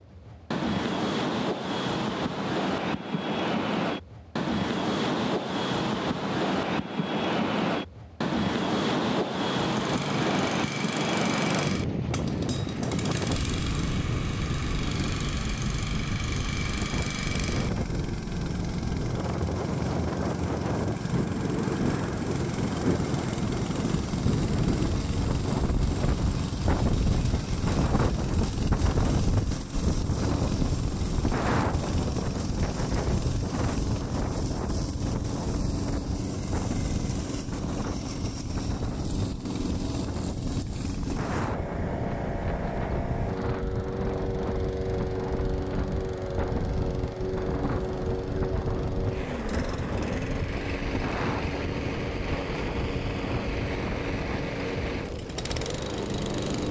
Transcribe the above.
(no speech)